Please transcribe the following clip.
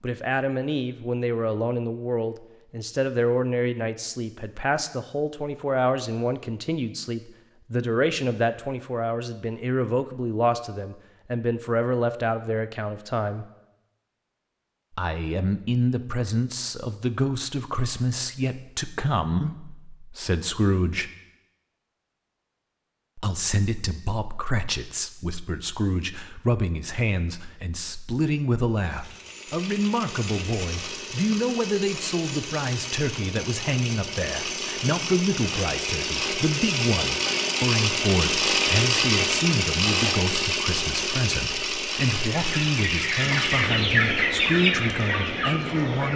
But if Adam and Eve, when they were alone in the world, instead of their ordinary night's sleep, had passed the whole 24 hours in one continued sleep, the duration of that 24 hours had been irrevocably lost to them and been forever left out of their account of time. I am in the presence of the ghost of Christmas yet to come, said Scrooge. I'll send it to Bob Cratchit's, whispered Scrooge, rubbing his hands and splitting with a laugh. A remarkable boy. Do you know whether they've sold the prize turkey that was hanging up there? Not the little prize turkey, the big one. Roaring forth, as he had seen them with the ghost of Christmas present, and walking with his hands behind him, Scrooge regarded every one